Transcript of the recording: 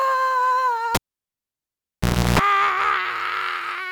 (no speech)